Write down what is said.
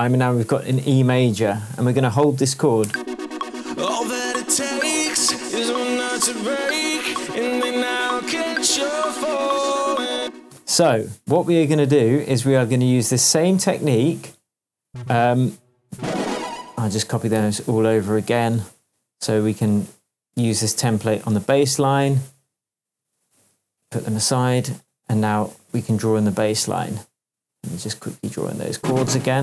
Now we've got an E major, and we're going to hold this chord. All that it takes is one night to break, and then I'll catch your falling. So what we are going to do is we are going to use this same technique. I'll just copy those all over again, so we can use this template on the bass line, put them aside, and now we can draw in the bass line. Let me just quickly draw in those chords again.